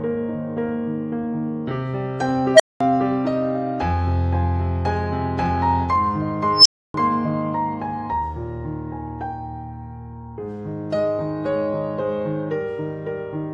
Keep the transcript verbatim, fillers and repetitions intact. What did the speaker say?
(no speech)